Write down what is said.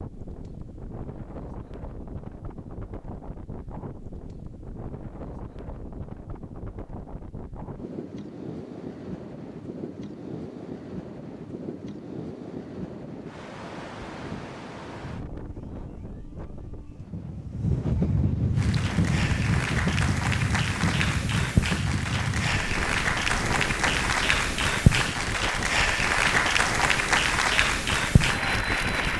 (no speech)